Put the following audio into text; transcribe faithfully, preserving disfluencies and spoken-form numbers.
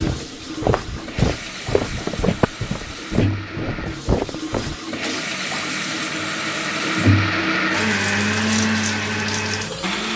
(no speech)